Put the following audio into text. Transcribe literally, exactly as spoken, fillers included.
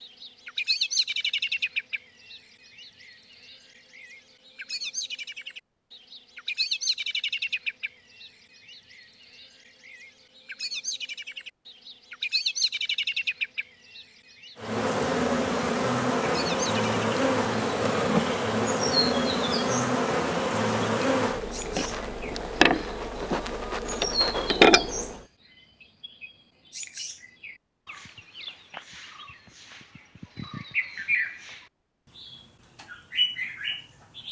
(no speech)